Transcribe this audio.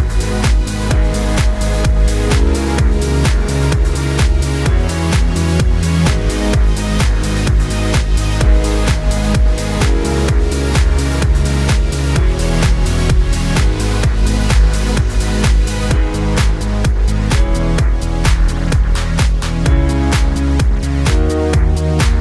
(no speech)